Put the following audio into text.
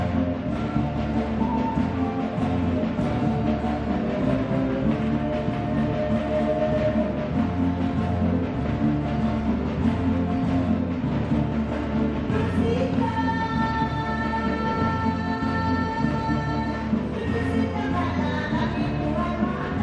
(no speech)